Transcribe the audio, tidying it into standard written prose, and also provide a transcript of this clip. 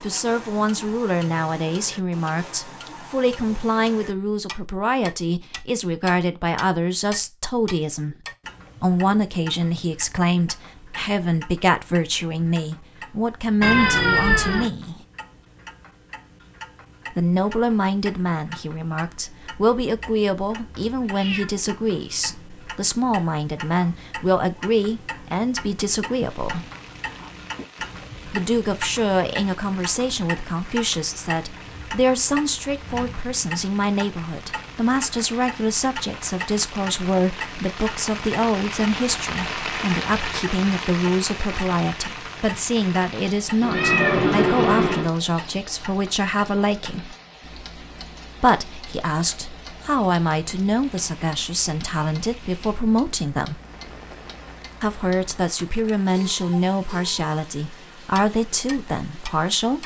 to serve one's ruler nowadays, he remarked. Fully complying with the rules of propriety is regarded by others as toadyism. On one occasion he exclaimed, "Heaven begat virtue in me. What can men do unto me?" The nobler-minded man, he remarked, will be agreeable even when he disagrees. The small-minded man will agree and be disagreeable. The Duke of Shi, in a conversation with Confucius, said, "There are some straightforward persons in my neighborhood. The master's regular subjects of discourse were the books of the odes and history, and the upkeeping of the rules of propriety. But seeing that it is not, I go after those objects for which I have a liking." "But," he asked, "how am I to know the sagacious and talented before promoting them?" "Have heard that superior men show no partiality. Are they too, then, partial?"